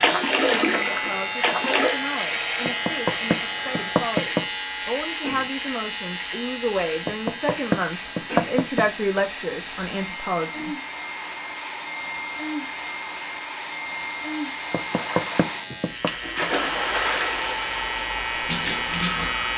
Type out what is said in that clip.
These emotions ooze away during the second month of introductory lectures on anthropology.